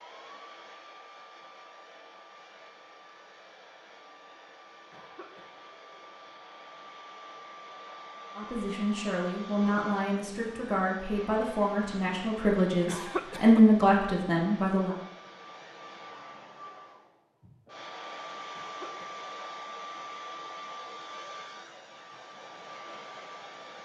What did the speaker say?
Opposition, surely, will not lie in the strict regard paid by the former to national privileges, and the neglect of them by the latter.